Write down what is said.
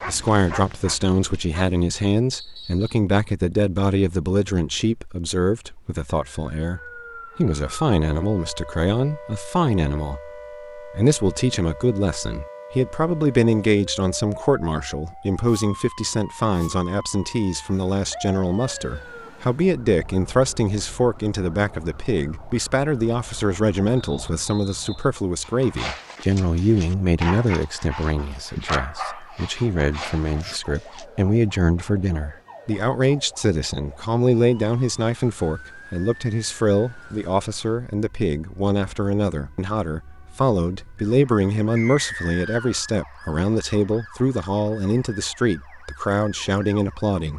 The squire dropped the stones which he had in his hands, and looking back at the dead body of the belligerent sheep, observed, with a thoughtful air, "He was a fine animal, Mr. Crayon, a fine animal. And this will teach him a good lesson." He had probably been engaged on some court-martial, imposing 50-cent fines on absentees from the last general muster. Howbeit Dick, in thrusting his fork into the back of the pig, bespattered the officers' regimentals with some of the superfluous gravy. General Ewing made another extemporaneous address, which he read from manuscript, and we adjourned for dinner. The outraged citizen calmly laid down his knife and fork, and looked at his frill, the officer, and the pig, one after another, and Hodder followed, belaboring him unmercifully at every step, around the table, through the hall, and into the street, the crowd shouting and applauding.